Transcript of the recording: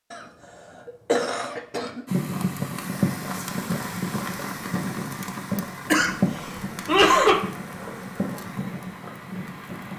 (no speech)